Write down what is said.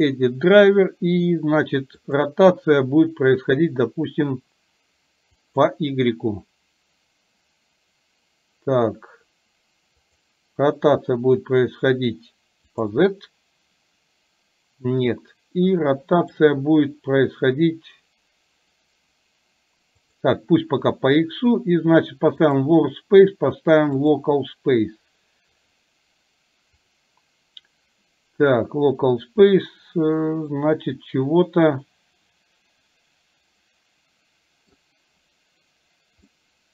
едет драйвер, и значит ротация будет происходить, допустим, по Y. Так, ротация будет происходить по Z. Нет. И ротация будет происходить... Так, пусть пока по X. И значит поставим Workspace, поставим Local Space. Так, Local Space, значит чего-то...